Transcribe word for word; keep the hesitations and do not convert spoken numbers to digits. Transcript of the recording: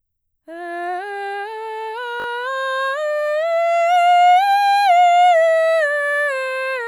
(no speech)